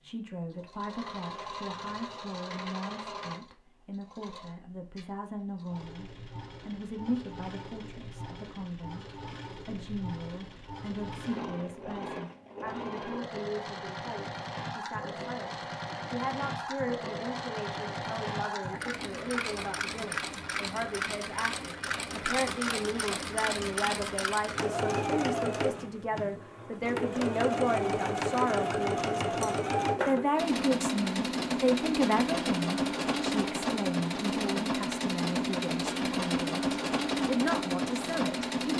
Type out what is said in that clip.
She drove at 5 o'clock to a high floor in the narrow street in the quarter of the Piazza Navona, and was admitted by the portress of the convent, a genial and obsequious person. After the beautiful news had been told, she sat in silence. She had not spirit or inclination to tell her mother and sister anything about the dinner. They hardly cared to ask her. Apparently the mingled thread in the web of their life was so curiously twisted together that there could be no joy without sorrow from the case of heart. They're very good to me. They think of everything, she exclaimed with all the customary eagerness of conduct. Did not want to sell it. You